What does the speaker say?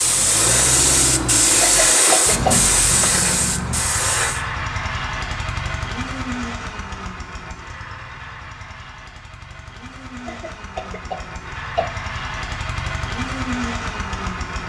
(no speech)